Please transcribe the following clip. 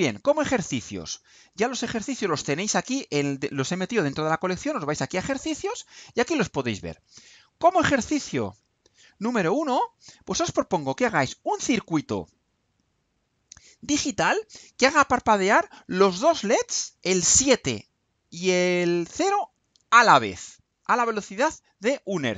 Bien, como ejercicios, ya los ejercicios los tenéis aquí, los he metido dentro de la colección, os vais aquí a ejercicios y aquí los podéis ver. Como ejercicio número 1, pues os propongo que hagáis un circuito digital que haga parpadear los dos LEDs, el 7 y el 0, a la vez, a la velocidad de 1 Hz.